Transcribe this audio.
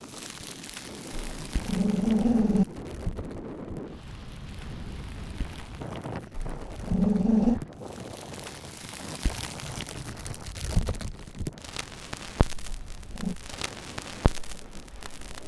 (no speech)